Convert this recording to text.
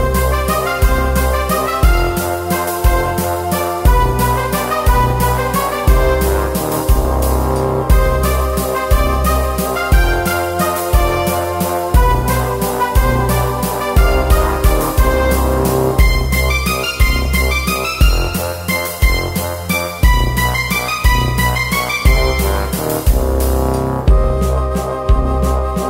(no speech)